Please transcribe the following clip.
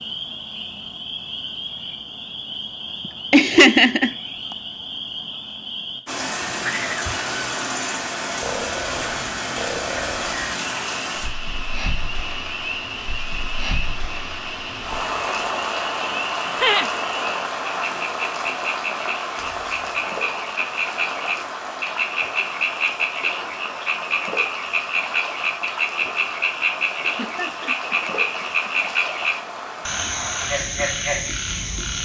(no speech)